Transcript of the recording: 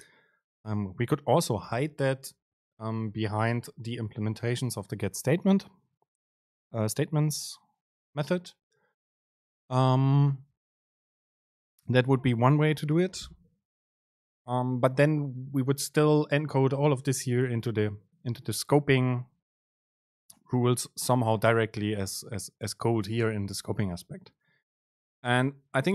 We could also hide that behind the implementations of the get statements method. That would be one way to do it. But then we would still encode all of this here into the scoping rules somehow directly as code here in the scoping aspect. And I think